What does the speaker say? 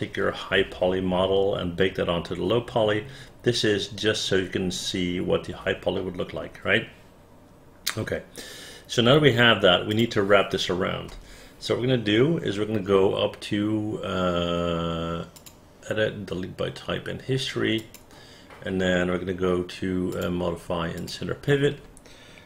take your high poly model and bake that onto the low poly. This is just so you can see what the high poly would look like, right? Okay, so now that we have that, we need to wrap this around. So what we're going to do is we're going to go up to edit and delete by type and history, and then we're going to go to modify and center pivot.